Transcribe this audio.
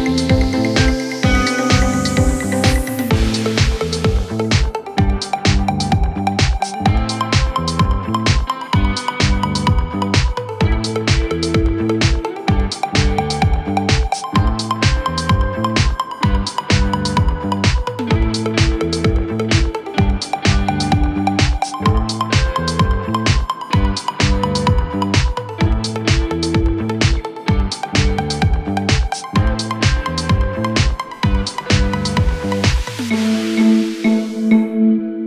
(no speech)